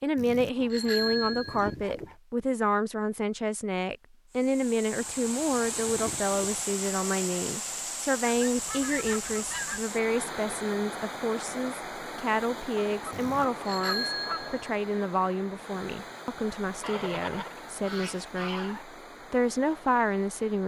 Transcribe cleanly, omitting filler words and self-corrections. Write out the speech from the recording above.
In a minute, he was kneeling on the carpet with his arms around Sancho's neck, and in a minute or two more, the little fellow was seated on my knee, surveying with eager interest the various specimens of horses, cattle, pigs, and model farms portrayed in the volume before me. "Welcome to my studio," said Mrs. Graham. "There is no fire in the sitting room